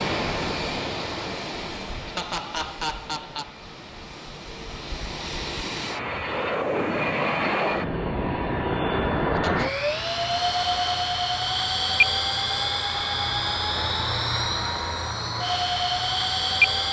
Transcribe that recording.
(no speech)